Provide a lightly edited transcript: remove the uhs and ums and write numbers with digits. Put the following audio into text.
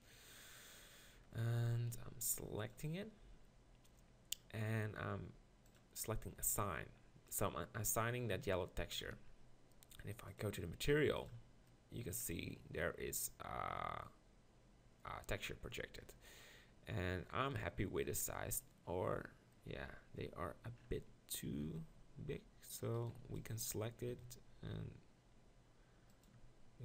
and I'm selecting it, and I'm selecting assign. So I'm assigning that yellow texture, and if I go to the material, you can see there is a texture projected, and I'm happy with the size, or yeah, they are a bit too big, so we can select it and